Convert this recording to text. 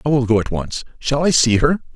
I will go at once. Shall I see her?